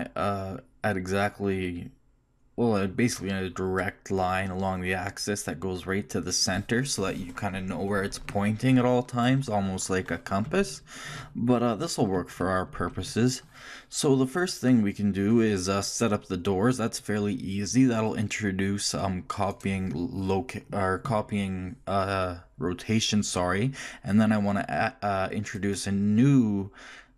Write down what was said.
at exactly, well, basically a direct line along the axis that goes right to the center so that you kind of know where it's pointing at all times, almost like a compass. But this will work for our purposes. So the first thing we can do is set up the doors. That's fairly easy. That'll introduce copying rotation, and then I want to introduce a new